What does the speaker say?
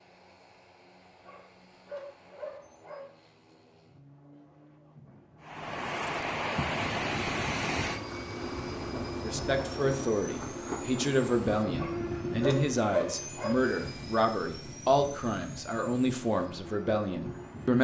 Respect for authority, hatred of rebellion, and in his eyes, murder, robbery, all crimes are only forms of rebellion.